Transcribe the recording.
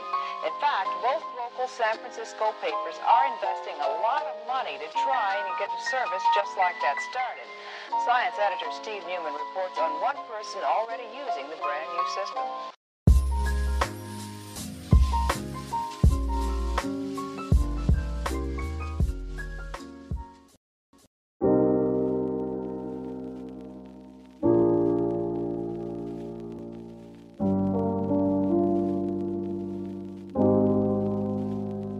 In fact, both local San Francisco papers are investing a lot of money to try and get a service just like that started. Science editor Steve Newman reports on one person already using the brand new system.